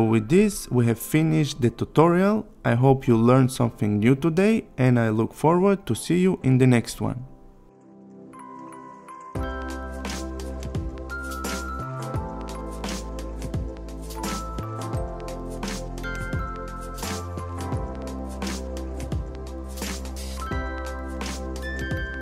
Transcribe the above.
With this, we have finished the tutorial. I hope you learned something new today, and I look forward to see you in the next one.